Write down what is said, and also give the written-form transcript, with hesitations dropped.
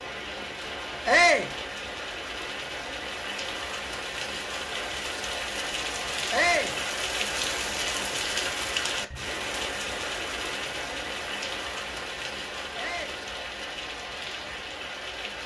Hey! Hey!